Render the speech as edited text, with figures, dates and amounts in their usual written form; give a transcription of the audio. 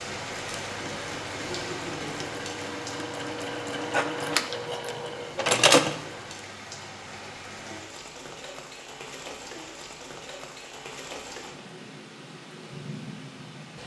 (no speech)